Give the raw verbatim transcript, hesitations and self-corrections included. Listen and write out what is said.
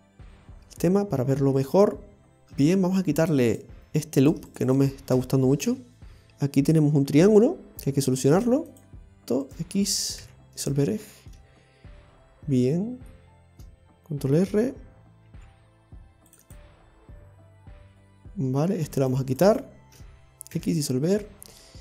el tema para verlo mejor. Bien, vamos a quitarle este loop que no me está gustando mucho. Aquí tenemos un triángulo que hay que solucionarlo. X, disolver. Bien. Control R. Vale, este lo vamos a quitar. X, disolver.